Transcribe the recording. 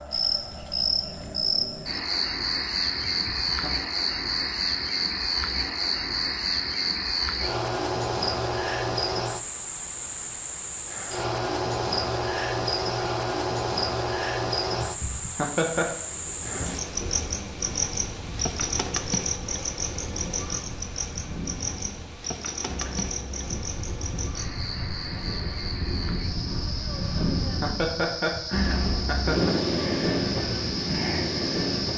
(no speech)